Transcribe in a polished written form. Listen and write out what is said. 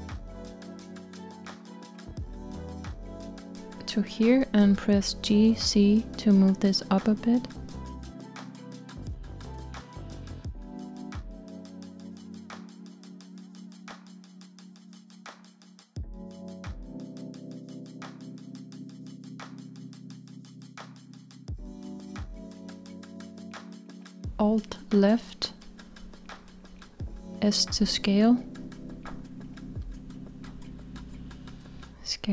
to here and press GC to move this up a bit. Alt left, S to scale.